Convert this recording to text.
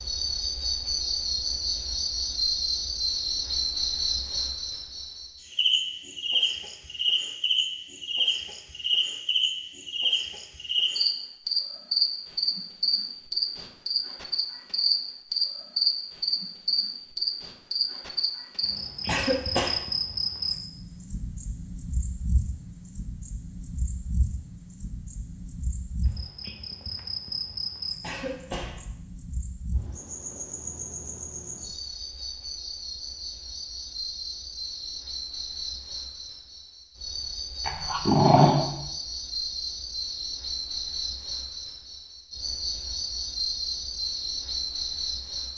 (no speech)